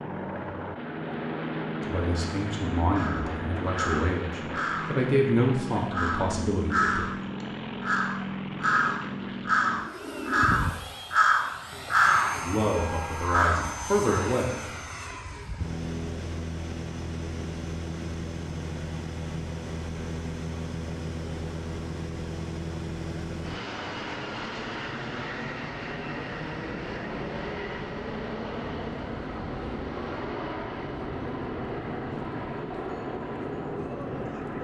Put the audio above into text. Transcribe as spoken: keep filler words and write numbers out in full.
By this ancient monument of intellectual age, that I gave no thought to the possibility of it. Low above the horizon, further away.